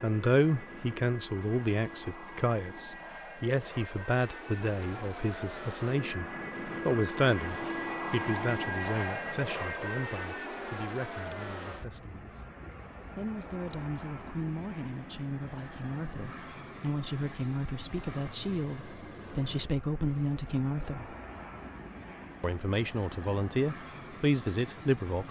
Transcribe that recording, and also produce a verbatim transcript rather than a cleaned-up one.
And though he cancelled all the acts of Caius, yet he forbade the day of his assassination, notwithstanding it was that of his own accession to the empire, to be reckoned among the festivals. Then was there a damsel of Queen Morgan in a chamber by King Arthur, and when she heard King Arthur speak of that shield, then she spake openly unto King Arthur. For information or to volunteer, please visit LibriVox